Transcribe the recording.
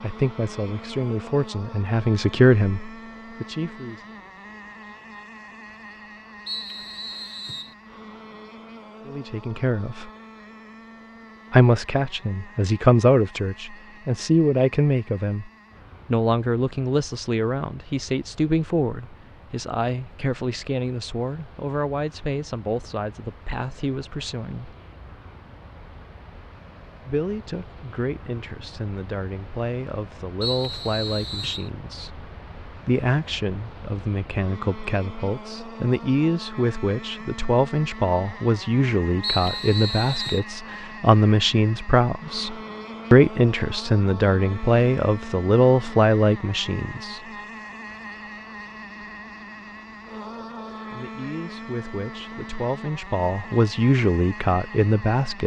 I think myself extremely fortunate in having secured him. The chief reason. Fully taken care of. I must catch him as he comes out of church and see what I can make of him. No longer looking listlessly around, he sat stooping forward, his eye carefully scanning the sward over a wide space on both sides of the path he was pursuing. Billy took great interest in the darting play of the little fly-like machines, the action of the mechanical catapults, and the ease with which the 12-inch ball was usually caught in the baskets on the machine's prows. Great interest in the darting play of the little fly-like machines, and the ease with which the 12-inch ball was usually caught in the basket